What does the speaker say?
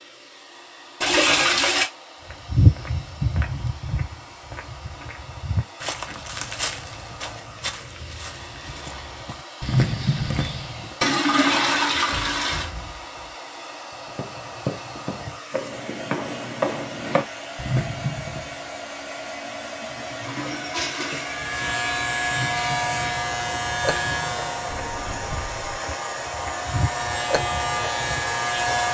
(no speech)